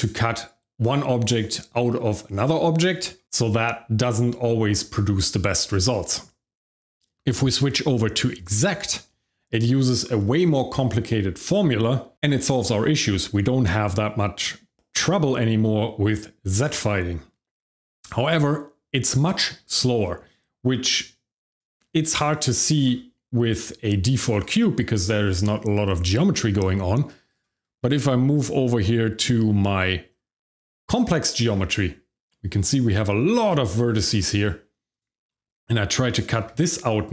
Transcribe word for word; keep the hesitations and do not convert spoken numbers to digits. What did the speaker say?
to cut one object out of another object, so that doesn't always produce the best results. If we switch over to exact, it uses a way more complicated formula and it solves our issues. We don't have that much trouble anymore with Z-fighting. However, it's much slower, which it's hard to see with a default cube because there is not a lot of geometry going on. But if I move over here to my complex geometry, we can see we have a lot of vertices here. And I try to cut this out